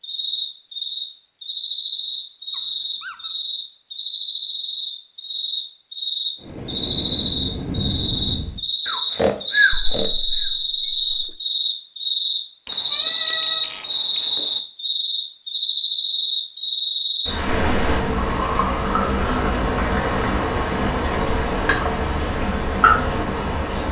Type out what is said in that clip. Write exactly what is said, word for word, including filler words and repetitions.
(no speech)